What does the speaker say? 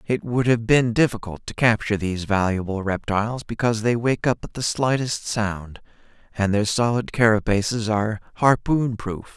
It would have been difficult to capture these valuable reptiles because they wake up at the slightest sound, and their solid carapaces are harpoon-proof.